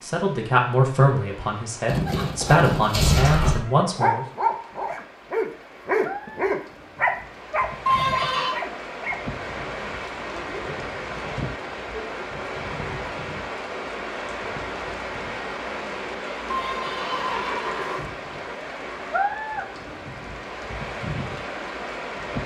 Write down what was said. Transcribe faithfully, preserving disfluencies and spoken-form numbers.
settled the cap more firmly upon his head, spat upon his hands, and once more